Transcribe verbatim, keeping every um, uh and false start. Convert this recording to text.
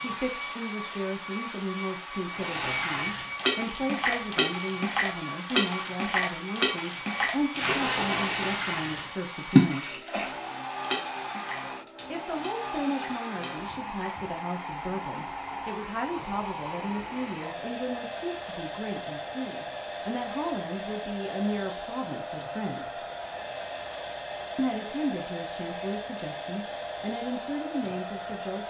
He fixed English garrisons in the most considerable towns, and placed over them an English governor who might, like other nations, unsuspect an insurrection on its first appearance. If the whole Spanish monarchy should pass to the House of Bourbon, it was highly probable that in a few years England would cease to be great and free, and that Holland would be a mere province of France. Had attended to his chancellor's suggestion and had inserted the names of Sir Joseph